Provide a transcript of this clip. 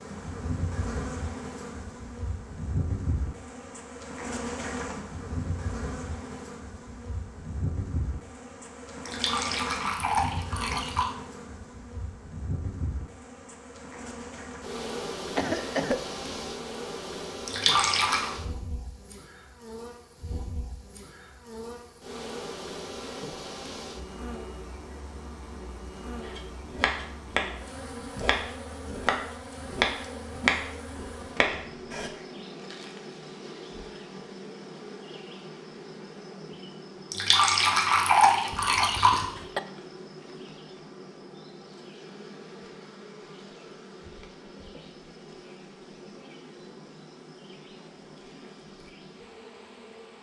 (no speech)